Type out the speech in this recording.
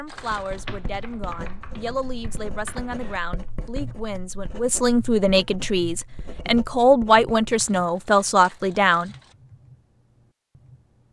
Flowers were dead and gone. Yellow leaves lay rustling on the ground. Bleak winds went whistling through the naked trees, and cold white winter snow fell softly down.